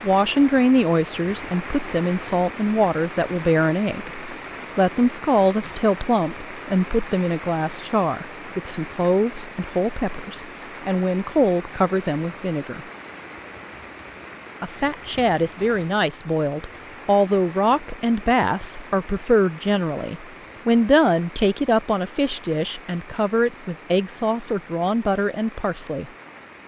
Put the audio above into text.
Wash and drain the oysters and put them in salt and water that will bear an egg. Let them scald till plump and put them in a glass jar with some cloves and whole peppers, and when cold cover them with vinegar. A fat shad is very nice boiled, although rock and bass are preferred generally. When done, take it up on a fish dish and cover it with egg sauce or drawn butter and parsley.